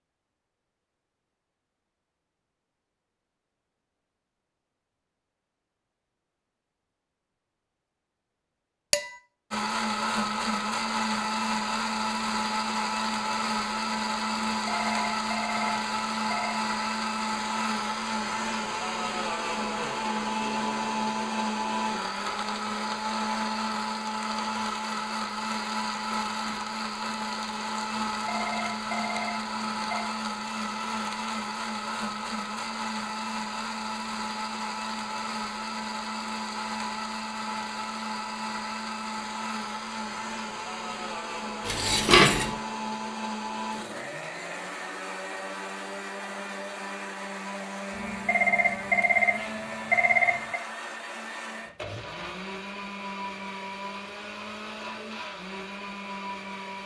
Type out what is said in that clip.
(no speech)